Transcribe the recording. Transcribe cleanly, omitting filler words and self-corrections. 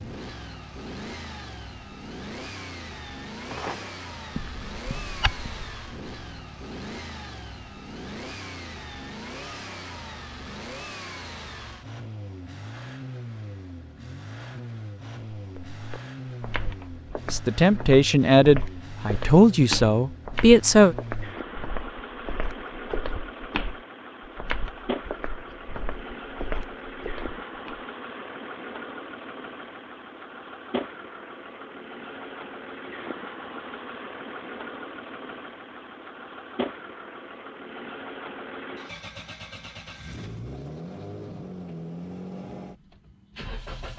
The temptation added, "I told you so." Be it so.